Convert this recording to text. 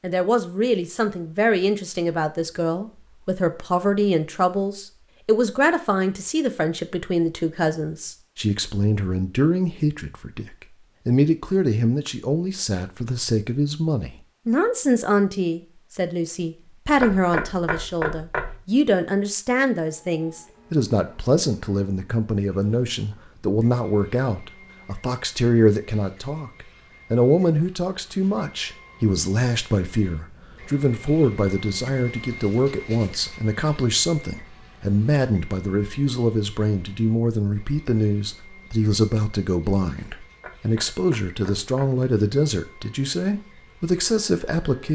And there was really something very interesting about this girl, with her poverty and troubles. It was gratifying to see the friendship between the two cousins. She explained her enduring hatred for Dick, and made it clear to him that she only sat for the sake of his money. "Nonsense, Auntie," said Lucy, patting her Aunt Tulliver's shoulder. "You don't understand those things." "It is not pleasant to live in the company of a notion that will not work out, a fox terrier that cannot talk, and a woman who talks too much." He was lashed by fear, driven forward by the desire to get to work at once and accomplish something, and maddened by the refusal of his brain to do more than repeat the news that he was about to go blind. An exposure to the strong light of the desert, did you say? With excessive application